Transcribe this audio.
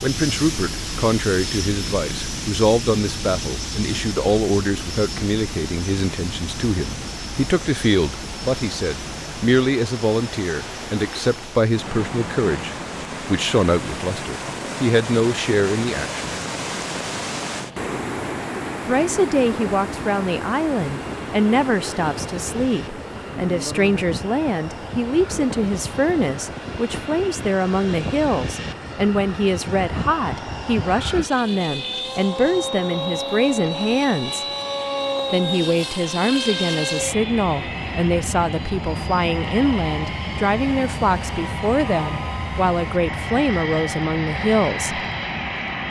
When Prince Rupert, contrary to his advice, resolved on this battle and issued all orders without communicating his intentions to him, he took the field, but, he said, merely as a volunteer, and except by his personal courage, which shone out with lustre, he had no share in the action. Thrice a day he walks round the island, and never stops to sleep. And if strangers land, he leaps into his furnace, which flames there among the hills, and when he is red hot, he rushes on them, and burns them in his brazen hands. Then he waved his arms again as a signal, and they saw the people flying inland, driving their flocks before them, while a great flame arose among the hills.